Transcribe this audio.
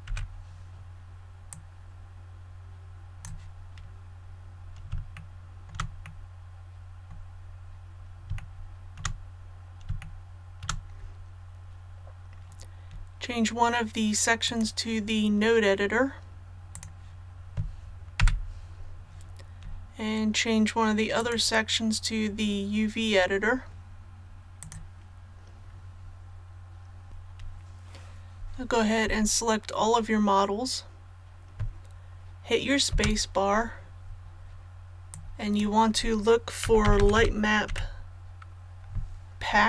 Change one of the sections to the node editor, and change one of the other sections to the UV editor. Now go ahead and select all of your models, hit your space bar, and you want to look for light map